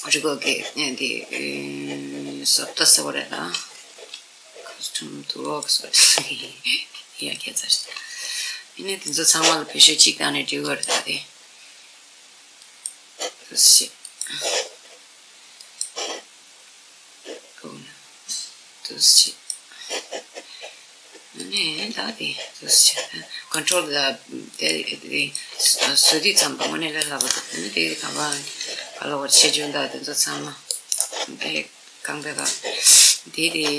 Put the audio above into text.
Oggi che niente sotto savorella costume to work so ya kya zash ine tinzo samal peshe chikane de gorda de sì sì ne dadi sì control the sudi tsamba monela la ne de kaba alo chejunda tinzo sama de kangbe ba de